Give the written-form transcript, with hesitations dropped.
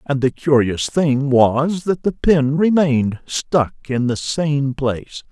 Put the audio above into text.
and the curious thing was that the pin remained stuck in the same place.